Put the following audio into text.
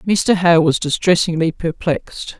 Mr. Hare was distressingly perplexed.